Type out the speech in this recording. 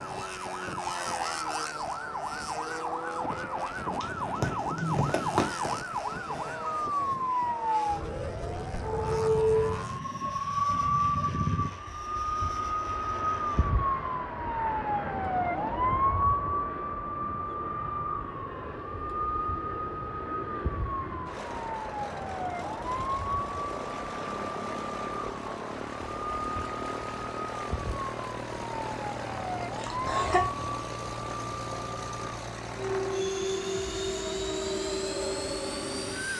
(no speech)